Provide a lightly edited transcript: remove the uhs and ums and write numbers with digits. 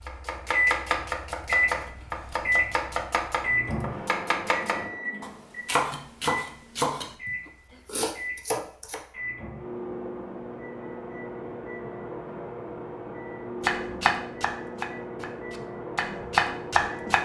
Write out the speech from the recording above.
(no speech)